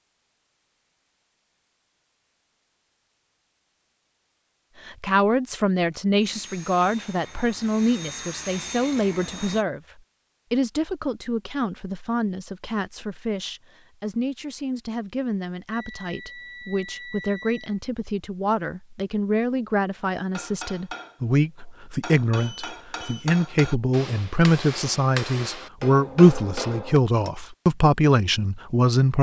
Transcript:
Cowards, from their tenacious regard for that personal neatness which they so labour to preserve. It is difficult to account for the fondness of cats for fish, as nature seems to have given them an appetite, which, with their great antipathy to water, they can rarely gratify unassisted. The weak, the ignorant, the incapable in primitive societies were ruthlessly killed off. The population was in